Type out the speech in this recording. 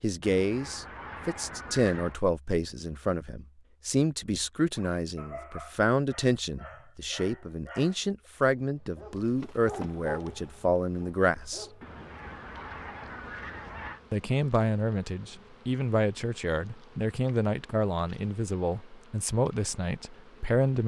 His gaze, fixed 10 or 12 paces in front of him, seemed to be scrutinizing with profound attention the shape of an ancient fragment of blue earthenware which had fallen in the grass. They came by an hermitage, even by a churchyard. There came the knight Garlon, invisible, and smote this knight, Perrin de